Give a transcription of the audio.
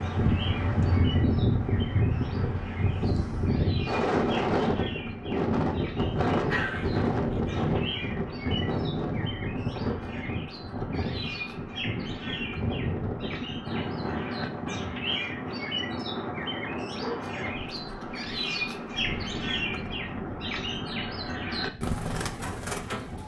(no speech)